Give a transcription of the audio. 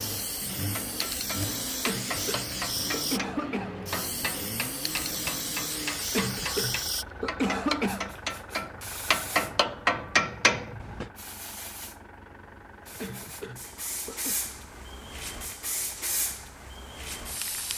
(no speech)